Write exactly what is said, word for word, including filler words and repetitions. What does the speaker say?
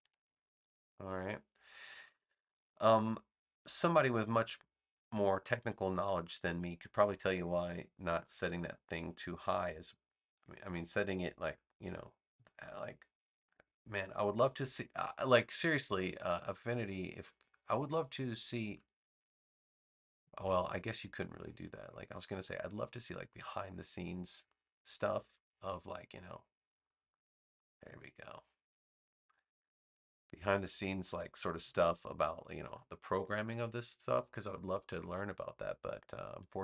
All right. Um, somebody with much more technical knowledge than me could probably tell you why not setting that thing too high is, I mean, setting it like, you know, like, man, I would love to see, uh, like, seriously, uh, Affinity, if I would love to see, well, I guess you couldn't really do that. Like, I was going to say, I'd love to see, like, behind the scenes stuff of, like, you know, there we go. Behind the scenes, like, sort of stuff about, you know, the programming of this stuff, because I would love to learn about that, but uh, unfortunately,